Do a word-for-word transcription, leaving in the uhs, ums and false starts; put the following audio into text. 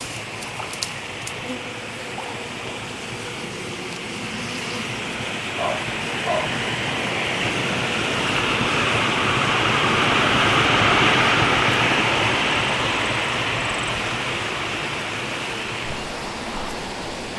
(no speech)